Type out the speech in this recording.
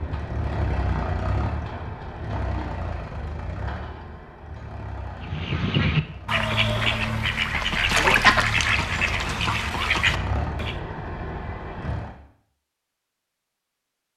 (no speech)